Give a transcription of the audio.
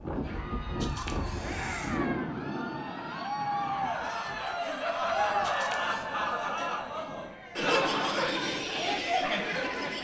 (no speech)